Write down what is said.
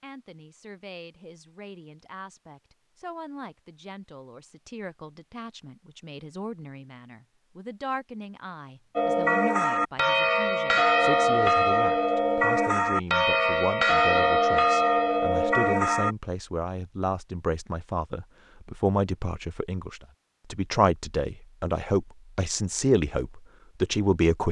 Anthony surveyed his radiant aspect, so unlike the gentle or satirical detachment which made his ordinary manner, with a darkening eye, as though annoyed by his effusion. 6 years had elapsed, passed in a dream but for one indelible trace, and I stood in the same place where I had last embraced my father, before my departure for Ingolstadt, to be tried today, and I sincerely hope, that she will be acquitted.